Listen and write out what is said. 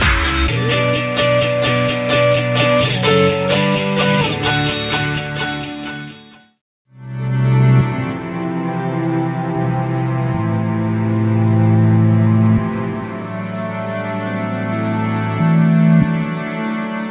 (no speech)